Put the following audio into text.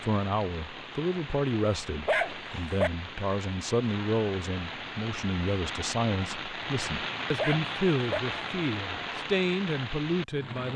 For an hour, the little party rested, and then Tarzan suddenly rose and, motioning the others to silence, listened. Has been filled with fear, stained and polluted by the